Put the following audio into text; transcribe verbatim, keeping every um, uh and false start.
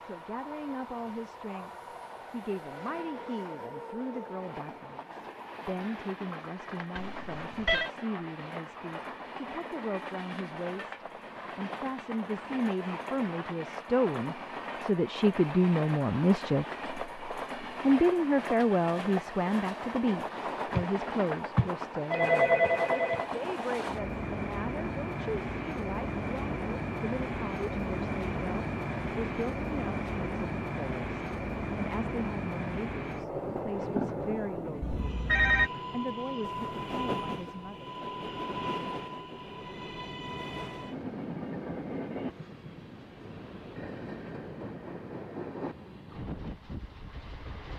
So gathering up all his strength, he gave a mighty heave and threw the girl backward. Then, taking a rusty knife from a heap of seaweed at his feet, he cut the rope round his waist and fastened the sea maiden firmly to a stone so that she could do no more mischief. And bidding her farewell, he swam back to the beach, where his clothes were still warm. Daybreak doesn't matter. Don't you see right yonder? The little cottage in which they dwelt was built in the outskirts of the forest, and as they had no neighbors, the place was very lonely, and the boy was kept at home by his mother.